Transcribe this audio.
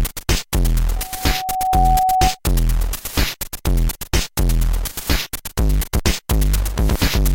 (no speech)